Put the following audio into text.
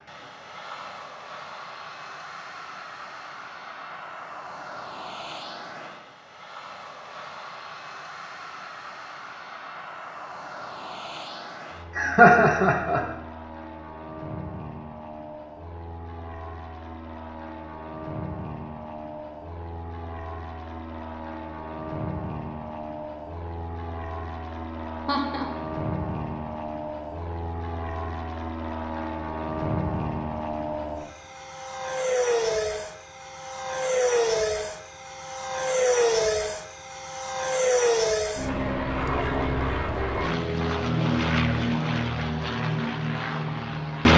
(no speech)